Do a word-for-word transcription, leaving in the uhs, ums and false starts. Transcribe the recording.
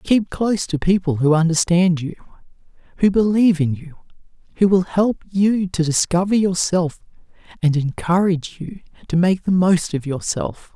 Keep close to people who understand you, who believe in you, who will help you to discover yourself and encourage you to make the most of yourself.